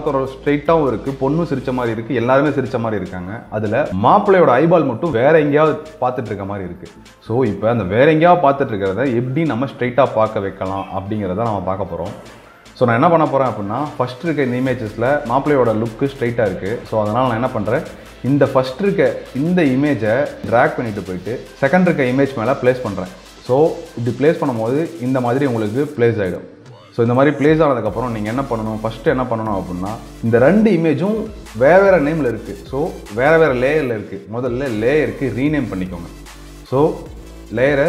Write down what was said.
ஸ்ட்ரைட்டாவும் இருக்கு, பொண்ணு சிரிச்ச மாதிரி இருக்கு, எல்லாருமே சிரிச்ச மாதிரி இருக்காங்க. அதுல மாப்பிள்ளையோட ஐபால் மட்டும் வேற எங்கேயாவது பார்த்துட்டு இருக்க மாதிரி இருக்கு. ஸோ இப்போ அந்த வேற எங்கேயாவது பார்த்துட்டு இருக்கிறத எப்படி நம்ம ஸ்ட்ரைட்டா பார்க்க வைக்கலாம் அப்படிங்கிறத நம்ம பார்க்க போறோம். ஸோ நான் என்ன பண்ண போறேன் அப்படின்னா, ஃபர்ஸ்ட் இருக்க இந்த இமேஜஸ்ல மாப்பிள்ளையோட லுக்கு ஸ்ட்ரைட்டா இருக்கு. ஸோ அதனால நான் என்ன பண்றேன், இந்த ஃபர்ஸ்ட் இருக்க இந்த இமேஜை ட்ராக் பண்ணிட்டு போயிட்டு செகண்ட் இருக்க இமேஜ் மேலே பிளேஸ் பண்ணுறேன். ஸோ இப்படி பிளேஸ் பண்ணும்போது இந்த மாதிரி உங்களுக்கு பிளேஸ் ஆகிடும். ஸோ இந்த மாதிரி பிளேஸ் ஆனதுக்கப்புறம் நீங்கள் என்ன பண்ணணும், ஃபஸ்ட்டு என்ன பண்ணணும் அப்படின்னா, இந்த ரெண்டு இமேஜும் வேறு வேறு நேமில் இருக்குது. ஸோ வேறு வேறு லேயரில் இருக்குது. முதல்ல லேயருக்கு ரீநேம் பண்ணிக்கோங்க. ஸோ லேயரை